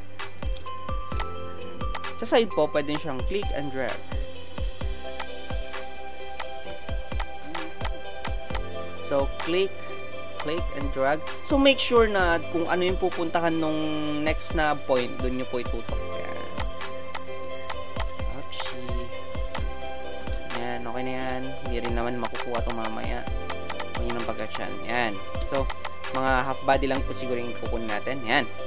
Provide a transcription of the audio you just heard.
Sa side po, pwede siyang click and drag. So, click and drag. So, make sure na kung ano yung pupuntahan nung next na point, doon nyo po itutok. Yan. Yan, okay na yan. Hindi rin naman makukuha ito mamaya. Huwag nyo ng pagkatyan. Yan. So, mga half body lang po siguro yung kukunin natin. Yan.